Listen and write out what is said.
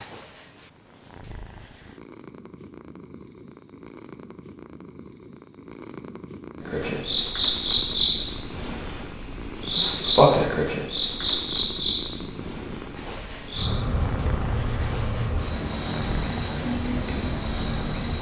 Crickets. Fuck that cricket.